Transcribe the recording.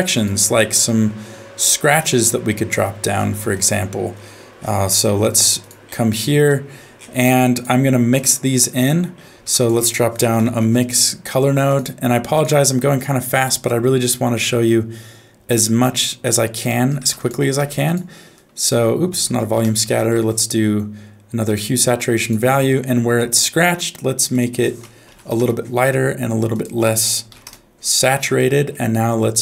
like some scratches that we could drop down, for example. So let's come here and I'm going to mix these in. So let's drop down a mix color node, and I apologize, I'm going kind of fast, but I really just want to show you as much as I can, as quickly as I can. So, oops, not a volume scatter. Let's do another hue saturation value, and where it's scratched, let's make it a little bit lighter and a little bit less saturated. And now let's